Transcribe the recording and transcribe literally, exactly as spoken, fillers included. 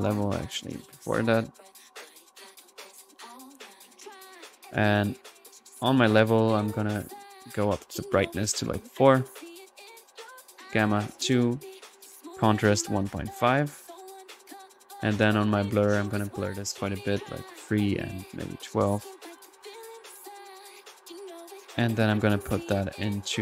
level actually before that. And on my level, I'm gonna go up the brightness to like four, gamma two, contrast one point five. And then on my blur, I'm gonna blur this quite a bit, like three and maybe twelve. And then I'm gonna put that into